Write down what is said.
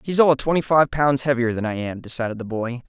He's all of 25 pounds heavier than I am, decided the boy.